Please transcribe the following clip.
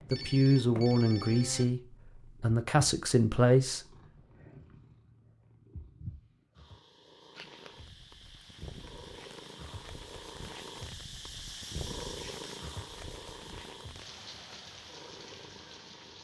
The pews are worn and greasy, and the cassock's in place.